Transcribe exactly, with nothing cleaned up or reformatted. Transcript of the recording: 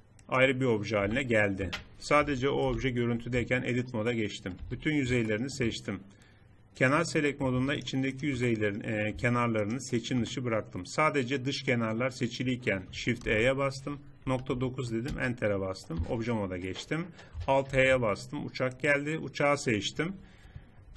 ayrı bir obje haline geldi. Sadece o obje görüntüdeyken Edit moda geçtim. Bütün yüzeylerini seçtim. Kenar Select modunda içindeki yüzeylerin e, kenarlarını seçim dışı bıraktım. Sadece dış kenarlar seçiliyken Shift E'ye bastım. nokta dokuz dedim. Enter'e bastım. Obje moda geçtim. Alt H'ye bastım. Uçak geldi. Uçağı seçtim.